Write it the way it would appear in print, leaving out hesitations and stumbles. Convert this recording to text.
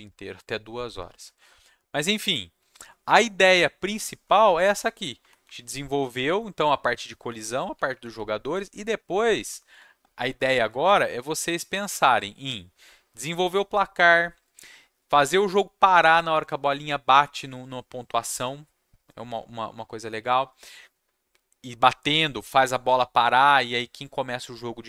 inteiro, até 2 horas. Mas enfim, a ideia principal é essa aqui. A gente desenvolveu então a parte de colisão, a parte dos jogadores, e depois a ideia agora é vocês pensarem em desenvolver o placar, fazer o jogo parar na hora que a bolinha bate numa pontuação, é uma coisa legal. E batendo, faz a bola parar, e aí quem começa o jogo